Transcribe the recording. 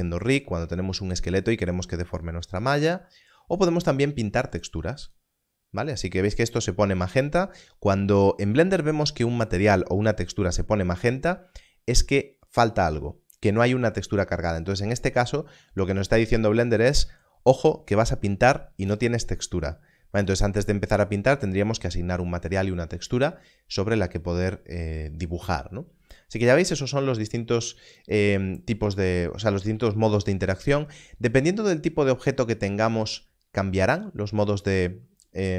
haciendo rig cuando tenemos un esqueleto y queremos que deforme nuestra malla. O podemos también pintar texturas, ¿vale? Así que veis que esto se pone magenta. Cuando en Blender vemos que un material o una textura se pone magenta, es que falta algo, que no hay una textura cargada. Entonces, en este caso, lo que nos está diciendo Blender es, ojo, que vas a pintar y no tienes textura. Vale, entonces, antes de empezar a pintar, tendríamos que asignar un material y una textura sobre la que poder dibujar, ¿no? Así que ya veis, esos son los distintos los distintos modos de interacción. Dependiendo del tipo de objeto que tengamos, cambiarán los modos de